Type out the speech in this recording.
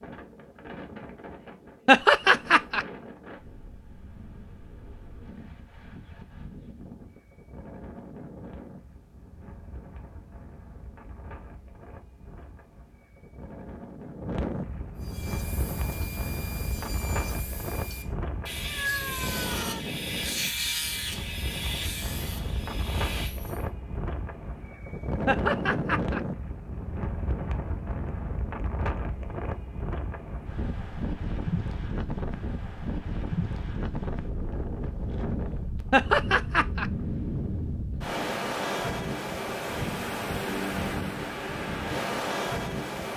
(no speech)